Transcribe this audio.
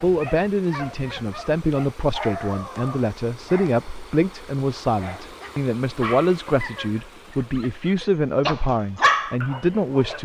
Bull abandoned his intention of stamping on the prostrate one, and the latter, sitting up, blinked and was silent, thinking that Mr. Waller's gratitude would be effusive and overpowering, and he did not wish to